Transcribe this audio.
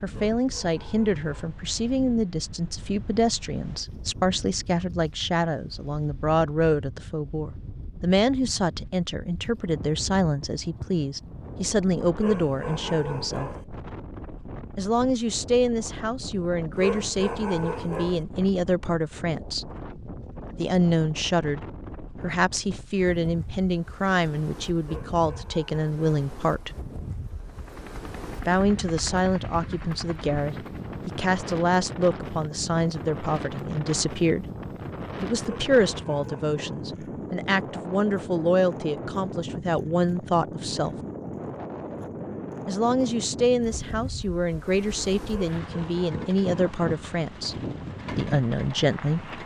Her failing sight hindered her from perceiving in the distance a few pedestrians, sparsely scattered like shadows along the broad road of the Faubourg. The man who sought to enter interpreted their silence as he pleased. He suddenly opened the door and showed himself. "As long as you stay in this house, you are in greater safety than you can be in any other part of France." The unknown shuddered. Perhaps he feared an impending crime in which he would be called to take an unwilling part. Bowing to the silent occupants of the garret, he cast a last look upon the signs of their poverty and disappeared. It was the purest of all devotions, an act of wonderful loyalty accomplished without one thought of self. "As long as you stay in this house, you are in greater safety than you can be in any other part of France," the unknown gently,